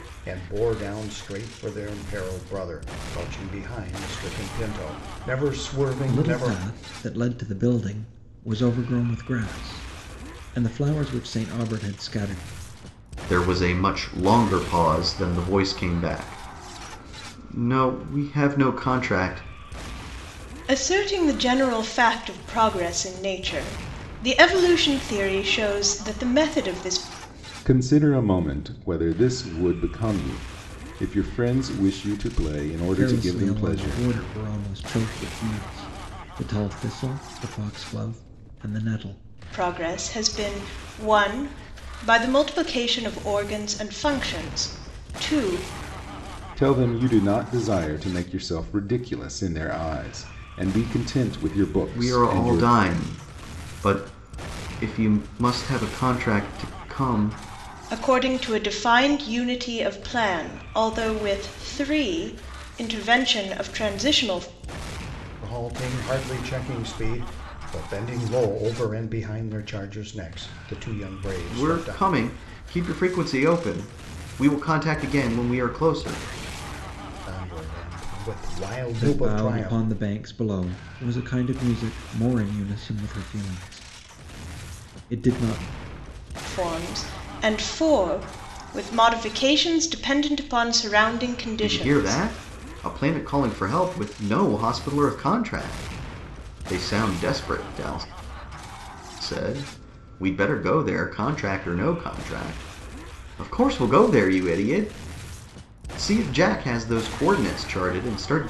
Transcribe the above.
and bore down straight for their imperiled brother, crouching behind the stricken Pinto, never swerving, The little path that led to the building was overgrown with grass, and the flowers which St. Aubert had scattered. There was a much longer pause, then the voice came back. No, we have no contract. Asserting the general fact of progress in nature, the evolution theory shows that the method of this... Consider a moment whether this would become you. If your friends wish you to play in order to give them pleasure. The border were almost choked with weeds. The tall thistle, the foxglove, and the nettle. Progress has been 1. By the multiplication of organs and functions. 2. Tell them you do not desire to make yourself ridiculous in their eyes, and be content with your books. We are all dying, but if you must have a contract to come... According to a defined unity of plan, although with 3, intervention of transitional... Halting, hardly checking speed, but bending low over and behind their chargers' necks, the 2 young braves... We're coming. Keep your frequency open. We will contact again when we are closer. With wild whoop of triumph. Upon the banks below was a kind of music more in unison with her feelings. It did not... Forms, and 4, with modifications dependent upon surrounding conditions. Did you hear that? A planet calling for help with no hospital or contract. They sound desperate, Dal said. We'd better go there, contract or no contract. Of course we'll go there, you idiot. See if Jack has those coordinates charted and start